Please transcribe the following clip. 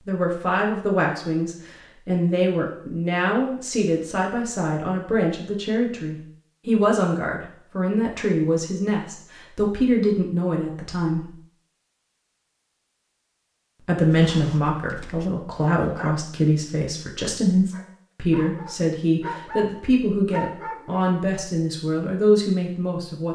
There were 5 of the waxwings, and they were now seated side by side on a branch of the cherry tree. He was on guard, for in that tree was his nest, though Peter didn't know it at the time. At the mention of Mocker, a little cloud crossed Kitty's face for just an instant. "Peter," said he, "that the people who get on best in this world are those who make the most of what